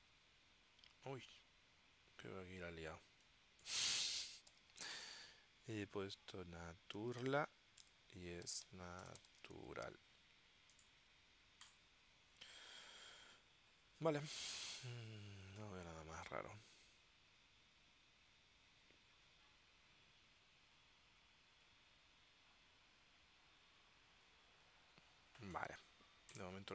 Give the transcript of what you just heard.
Uy, creo que aquí la he liado. He puesto Naturla y es natural. Vale. No veo nada más raro. Vale. De momento